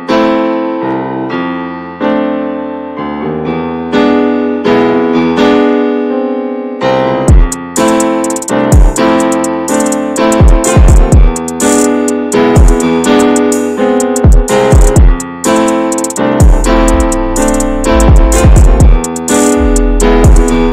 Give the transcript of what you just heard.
(no speech)